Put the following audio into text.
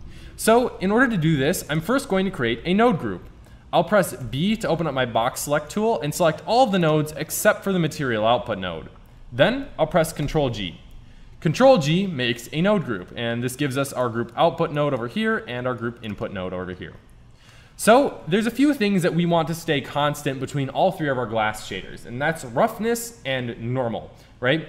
So in order to do this, I'm first going to create a node group. I'll press B to open up my box select tool and select all of the nodes except for the material output node. Then I'll press Ctrl G. Ctrl G makes a node group, and this gives us our group output node over here and our group input node over here. So there's a few things that we want to stay constant between all three of our glass shaders, and that's roughness and normal, right?